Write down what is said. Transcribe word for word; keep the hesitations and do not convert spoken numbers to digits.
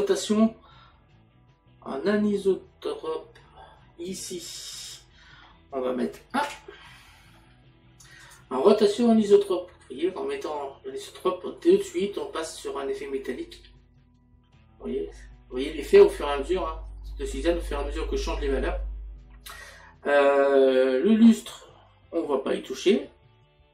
Rotation en anisotrope. Ici, on va mettre un. En rotation anisotrope. Vous voyez, en mettant l'anisotrope, tout de suite, on passe sur un effet métallique. Vous voyez, vous voyez l'effet au fur et à mesure, hein, de Suzanne, au fur et à mesure que je change les valeurs. Euh, le lustre, on ne va pas y toucher.